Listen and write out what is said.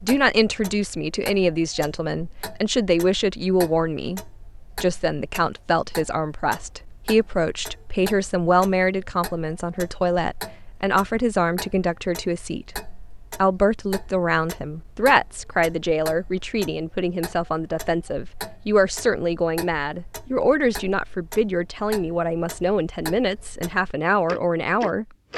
Do not introduce me to any of these gentlemen, and should they wish it, you will warn me." Just then the Count felt his arm pressed. He approached, paid her some well-merited compliments on her toilette, and offered his arm to conduct her to a seat. Albert looked around him. "Threats!" cried the jailer, retreating and putting himself on the defensive. "You are certainly going mad. Your orders do not forbid your telling me what I must know in 10 minutes, in half an hour, or an hour."